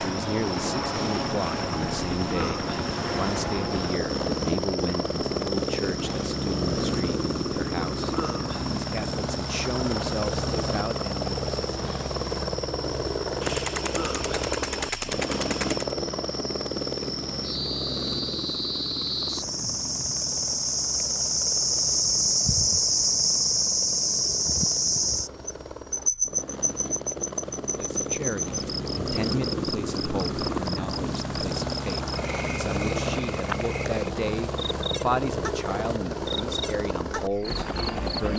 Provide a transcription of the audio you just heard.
It was nearly 16 o'clock on the same day, the last day of the year, that Mabel went into the little church that stood in the street beneath their house. These Catholics had shown themselves devout enemies. Charity, contentment the place of hope, and knowledge the place of faith, the place on which she had looked that day, the bodies of the child and the priest carried on poles, had burned